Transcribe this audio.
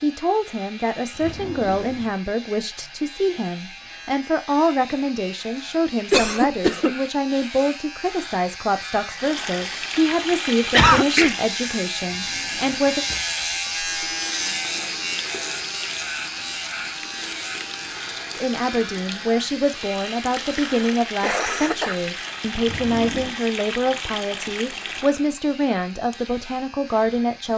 He told him that a certain girl in Hamburg wished to see him, and for all recommendation showed him some letters in which I made bold to criticize Klopstock's verses. He had received a finished education, and was in Aberdeen, where she was born about the beginning of last century. Patronizing her labor of piety was Mr. Rand of the Botanical Garden at Chelsea.